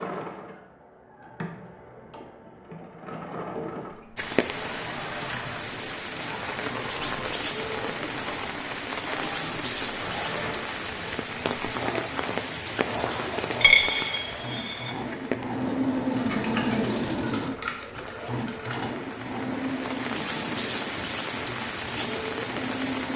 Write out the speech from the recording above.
(no speech)